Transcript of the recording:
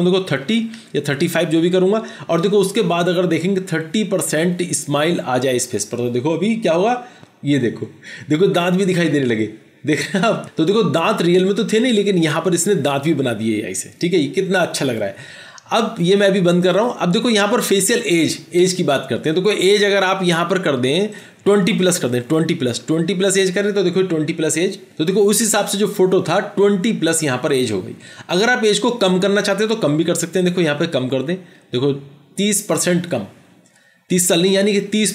देखो 30 या 35 जो भी करूँगा, और देखो उसके बाद अगर देखेंगे 30% स्माइल आ जाए इस फेस पर, तो देखो अभी क्या होगा, ये देखो दांत भी दिखाई देने लगे, देख रहे हैं आप। तो देखो दांत रियल में तो थे नहीं, लेकिन यहाँ पर इसने दांत भी बना दिए AI से, ठीक है, ये कितना अच्छा लग रहा है। अब ये मैं अभी बंद कर रहा हूँ। अब देखो यहाँ पर फेशियल एज की बात करते हैं। तो कोई एज अगर आप यहाँ पर कर दें 20+ कर दें, 20+ एज करें, तो देखो 20+ एज, तो देखो उस हिसाब से जो फोटो था 20+ यहाँ पर एज हो गई। अगर आप एज को कम करना चाहते हैं तो कम भी कर सकते हैं, देखो यहाँ पर कम कर दें, देखो 30% कम, 30 साल नहीं यानी कि 30